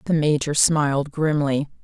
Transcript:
The Major smiled grimly.